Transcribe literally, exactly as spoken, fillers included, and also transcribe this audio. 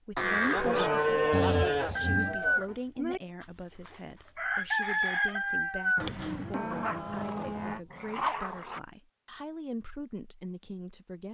with one portion of her body, she would be floating in the air above his head, or she would go dancing backwards and forwards and sideways like a great butterfly. Highly imprudent in the king to forget